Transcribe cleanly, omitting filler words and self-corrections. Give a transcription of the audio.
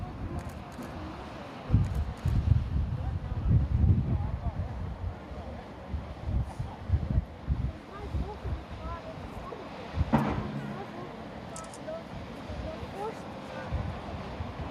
(no speech)